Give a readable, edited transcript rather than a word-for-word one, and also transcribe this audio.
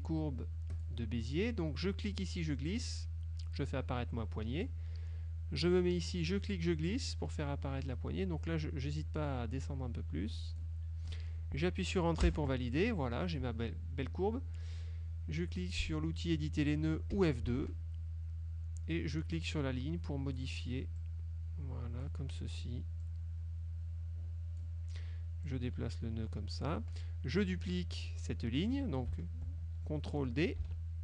courbe de Bézier. Donc je clique ici, je glisse, je fais apparaître ma poignée. Je me mets ici, je clique, je glisse pour faire apparaître la poignée. Donc là, je n'hésite pas à descendre un peu plus. J'appuie sur Entrée pour valider. Voilà, j'ai ma belle courbe. Je clique sur l'outil Éditer les nœuds ou F2. Et je clique sur la ligne pour modifier. Voilà, comme ceci. Je déplace le nœud comme ça. Je duplique cette ligne. Donc, CTRL D.